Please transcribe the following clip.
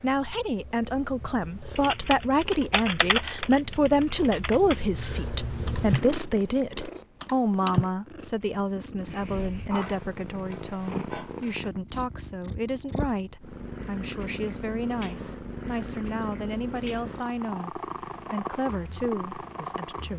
Now Henny and Uncle Clem thought that Raggedy Andy meant for them to let go of his feet, and this they did. "Oh, Mama," said the eldest Miss Evelyn in a deprecatory tone, "you shouldn't talk so. It isn't right. I'm sure she is very nice. Nicer now than anybody else I know. And clever, too." Isn't true.